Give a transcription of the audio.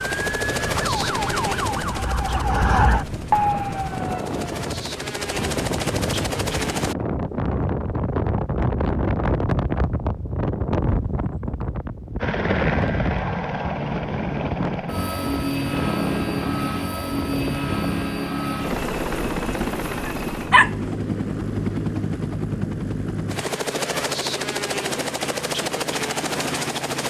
(no speech)